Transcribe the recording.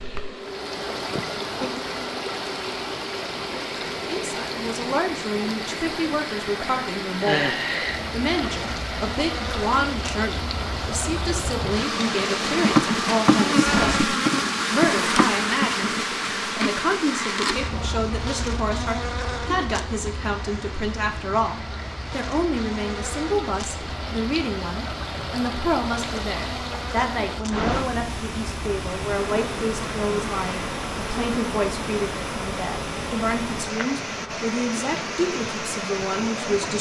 Inside was a large room in which 50 workers were carving the mold. The manager, a big blonde German, received a sibling and gave a clearance to all kinds of stuff. Murder, I imagine. And the contents of the paper showed that Mr. Horace Harker had got his accountant to print after all. There only remained a single bus, the reading one, and the pearl must be there. That night, when Marilla went up to the east gable, where a white-faced girl was lying, a plaintive voice greeted her from the bed. The Barnects' rooms were the exact duplicates of the one which was